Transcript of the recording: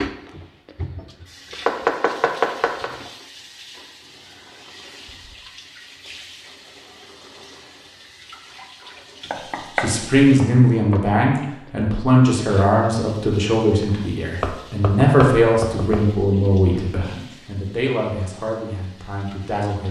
She springs nimbly on the bank and plunges her arms up to the shoulders into the air, and never fails to bring poor Moe to bed, and the daylight has hardly had time to dazzle her